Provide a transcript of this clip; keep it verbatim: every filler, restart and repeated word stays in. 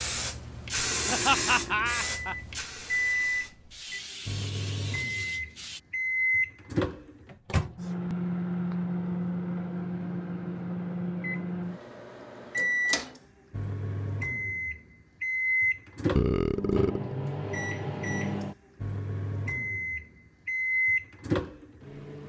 (no speech)